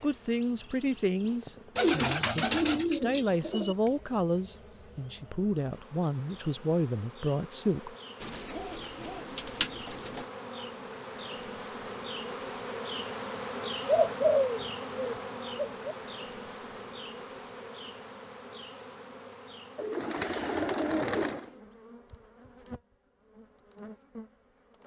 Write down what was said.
Good things, pretty things, she answered. Stay laces of all colours. And she pulled out one which was woven of bright silk.